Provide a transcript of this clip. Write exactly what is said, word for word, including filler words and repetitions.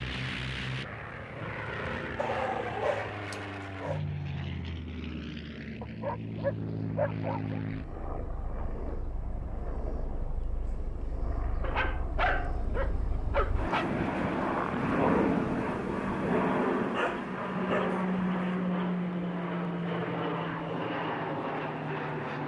(no speech)